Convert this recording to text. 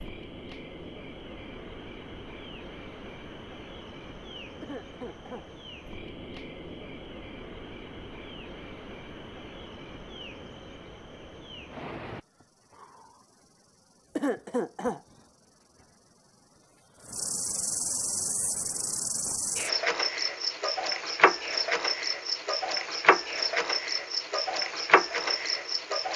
(no speech)